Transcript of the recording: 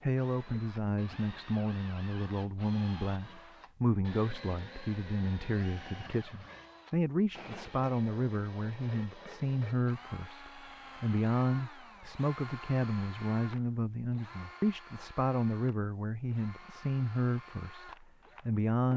Hale opened his eyes next morning on the little old woman in black, moving ghost-like through the dim interior to the kitchen. They had reached the spot on the river where he had seen her first, and beyond, the smoke of the cabin was rising above the undergrowth.